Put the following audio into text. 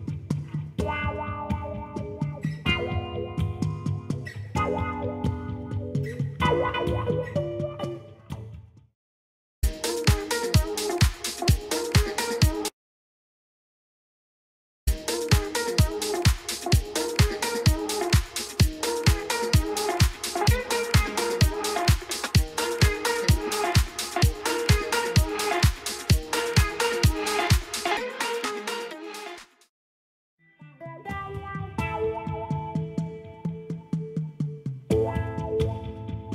(no speech)